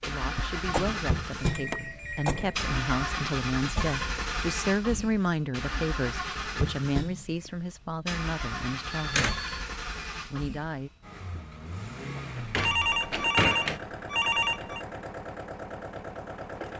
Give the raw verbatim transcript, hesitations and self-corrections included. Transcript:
The lock should be well wrapped up in paper and kept in the house until a man's death, to serve as a reminder of the favors which a man receives from his father and mother in his childhood. When he dies,